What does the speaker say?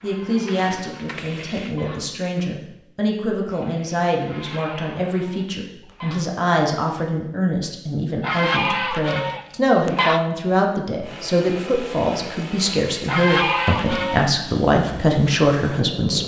The ecclesiastic looked intently at the stranger. Unequivocal anxiety was marked on every feature, and his eyes offered an earnest and even ardent prayer. Snow had fallen throughout the day, so that footfalls could be scarcely heard. "What?" asked the wife, cutting short her husband's